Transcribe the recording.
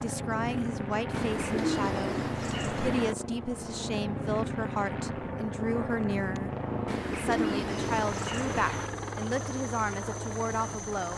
descrying his white face in the shadow. Pity as deep as his shame filled her heart and drew her nearer. Suddenly the child drew back and lifted his arm as if to ward off a blow.